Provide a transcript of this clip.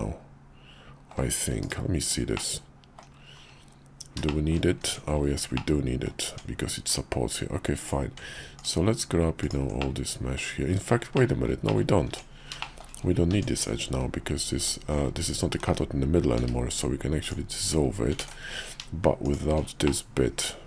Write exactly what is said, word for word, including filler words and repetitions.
I think. Let me see this. Do we need it? Oh yes, we do need it because it supports here. Okay, fine. So let's grab, you know, all this mesh here. In fact, wait a minute. No, we don't. We don't need this edge now because this uh, this is not a cutout in the middle anymore. So we can actually dissolve it, but without this bit.